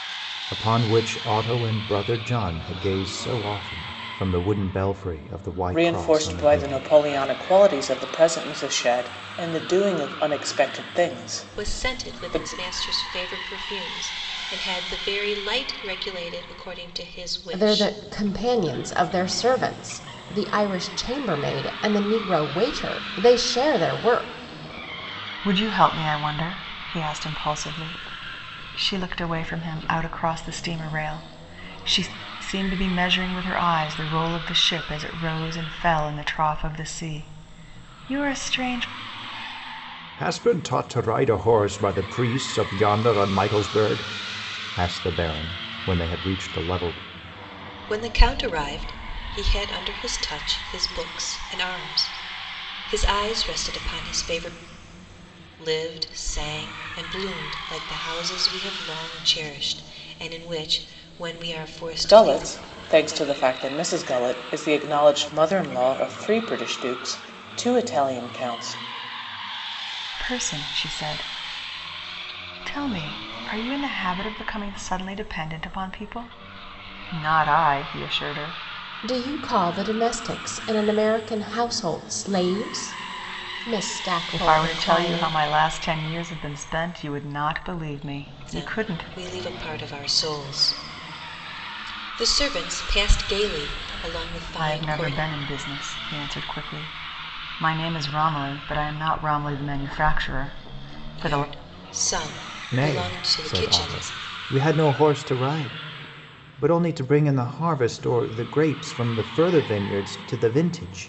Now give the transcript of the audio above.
upon which Otto and Brother John had gazed so often from the wooden belfry of the White Cross. Reinforced by the Napoleonic qualities of the present Mrs. Shadd and the doing of unexpected things, was scented with its master's favorite perfumes, and had the very light regulated according to his wish. They're the companions of their servants, the Irish chambermaid and the Negro waiter. They share their work. Would you help me, I wonder? He asked impulsively. She looked away from him out across the steamer rail. She seemed to be measuring with her eyes the roll of the ship as it rose and fell in the trough of the sea. You are a strange... Hast been taught to ride a horse by the priests up yonder on Michaelsburg? Asked the Baron, when they had reached the level. When the Count arrived, he had under his touch his books and arms. His eyes rested upon his favorite, lived, sang, and bloomed like the houses we have long cherished, and in which, when we are forced to Gullets, thanks to the fact that Mrs. Gullet is the acknowledged mother-in-law of 3 British dukes, 2 Italian counts. Person, she said, tell me, are you in the habit of becoming suddenly dependent upon people? Not I, he assured her. Do you call the domestics in an American household slaves? Miss Stackpole. If I were to tell you how my last 10 years have been spent, you would not believe me. You couldn't. We leave a part of our souls. The servants passed gaily along the fine I have never been in business, he answered quickly. My name is Romilly, but I am not Romilly the manufacturer. For the son belonged to the kitchens. We had no horse to ride, but only to bring in the harvest or the grapes from the further vineyards to the vintage.